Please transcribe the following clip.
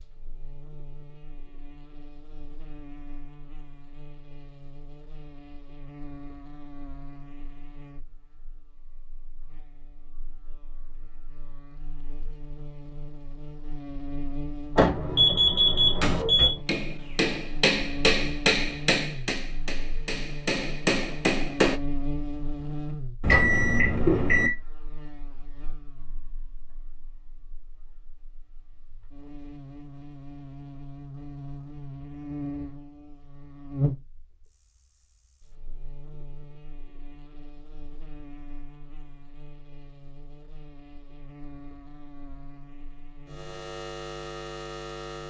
(no speech)